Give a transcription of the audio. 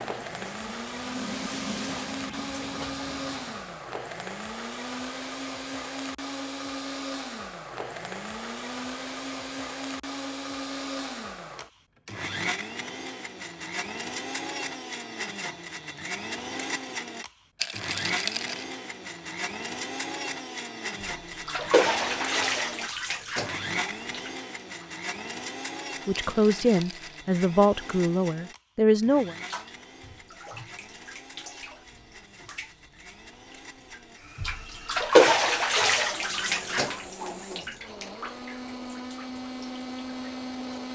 which closed in as the vault grew lower. There is no one.